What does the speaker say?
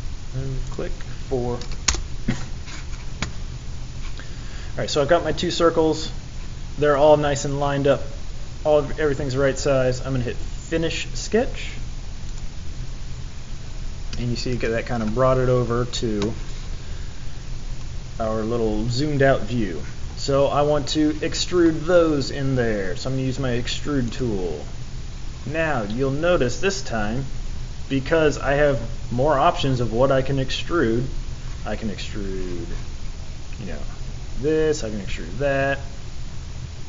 and click 4. Alright, so I've got my 2 circles. They're all nice and lined up. Everything's the right size. I'm going to hit Finish Sketch. And you see that kind of brought it over to our little zoomed out view. So I want to extrude those in there. So I'm going to use my extrude tool. Now you'll notice this time, because I have more options of what I can extrude, this, I can extrude that.